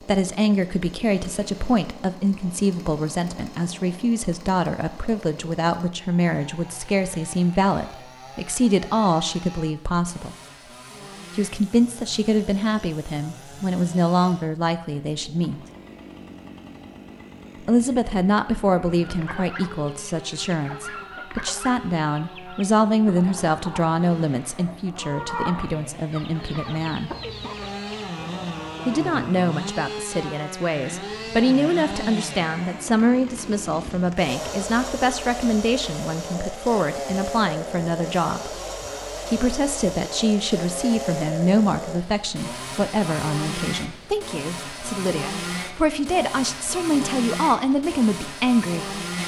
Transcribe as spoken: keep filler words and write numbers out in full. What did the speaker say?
that his anger could be carried to such a point of inconceivable resentment as to refuse his daughter a privilege without which her marriage would scarcely seem valid, exceeded all she could believe possible. She was convinced that she could have been happy with him when it was no longer likely they should meet. Elizabeth had not before believed him quite equal to such assurance, but she sat down, resolving within herself to draw no limits in future to the impudence of an impudent man. He did not know much about the city and its ways, but he knew enough to understand that summary dismissal from a bank is not the best recommendation one can put forward in applying for another job. He protested that she should receive from him no mark of affection, whatever on the occasion. "Thank you," said Lydia, "for if you did, I should certainly tell you all, and the Vicar would be angry."